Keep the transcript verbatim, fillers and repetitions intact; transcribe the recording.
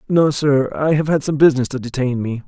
No, sir. I have had some business to detain me.